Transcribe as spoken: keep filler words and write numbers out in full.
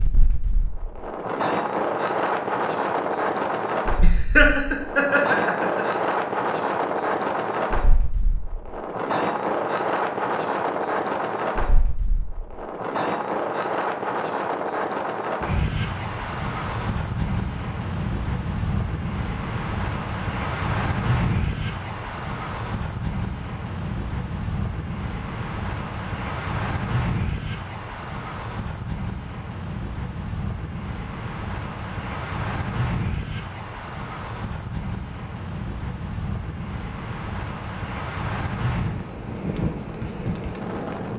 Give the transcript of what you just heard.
(no speech)